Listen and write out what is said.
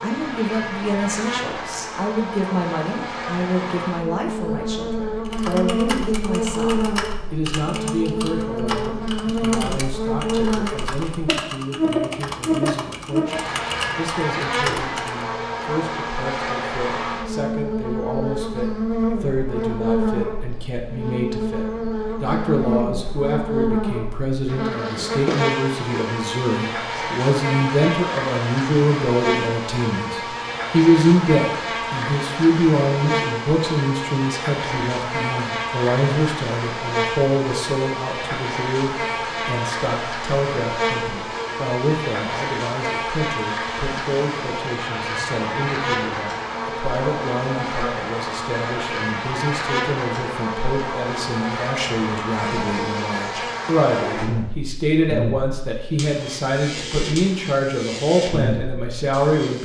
I would give up the essentials. I would give my money, I would give my life for my children, but I wouldn't give myself. It is not to be inferred, however, that the modern stock ticker has anything to do with making a reasonable fortune. This goes into first, the parts will fit. Second, they will almost fit. Third, they do not fit and can't be made to fit. Dr. Laws, who afterward became president of the State University of Missouri, was an inventor of unusual ability and attainments. He was in debt, and his few belongings and books and instruments had to be left behind. The lines were started, and the whole was sold out to the Gould and Stock Telegraph Company. While with them, I devised a printer to print gold quotations instead of indicating that. A private line department was established, and the business taken over from Pope, Edison, and Ashley was rapidly enlarged. He stated at once that he had decided to put me in charge of the whole plant and that my salary would